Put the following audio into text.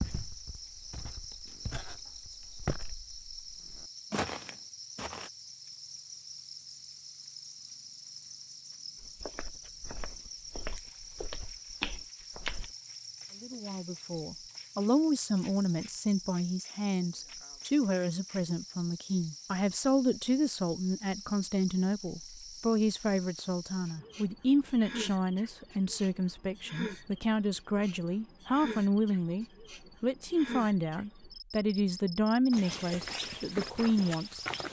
A little while before, along with some ornaments sent by his hands to her as a present from the king, I have sold it to the Sultan at Constantinople for his favourite sultana. With infinite shyness and circumspection, the Countess gradually, half unwillingly, lets him find out that it is the diamond necklace that the Queen wants.